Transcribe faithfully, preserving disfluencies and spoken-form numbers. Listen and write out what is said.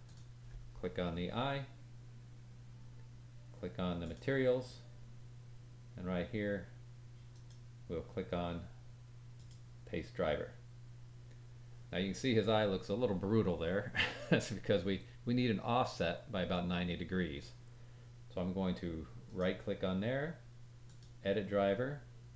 Click on the eye, click on the materials, and right here we'll click on paste driver. Now you can see his eye looks a little brutal there. That's because we, we need an offset by about ninety degrees. So I'm going to right click on there, edit driver,